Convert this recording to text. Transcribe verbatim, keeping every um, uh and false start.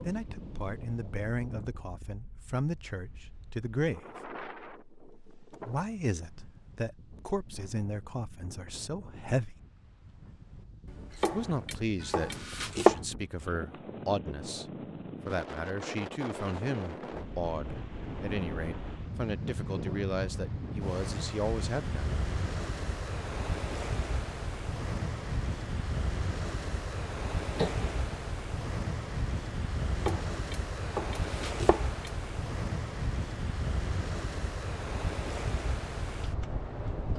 Then I took part in the bearing of the coffin from the church to the grave. Why is it that corpses in their coffins are so heavy? I was not pleased that he should speak of her oddness. For that matter, she too found him odd. At any rate, found it difficult to realize that he was as he always had been.